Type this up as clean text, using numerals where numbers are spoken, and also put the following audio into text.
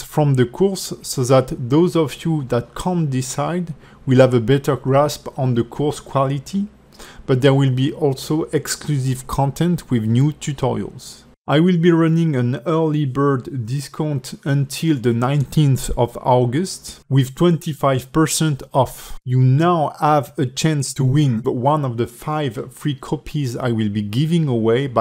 from the course so that those of you that can't decide will have a better grasp on the course quality, but there will be also exclusive content with new tutorials. I will be running an early bird discount until the 19th of August with 25% off. You now have a chance to win one of the 5 free copies I will be giving away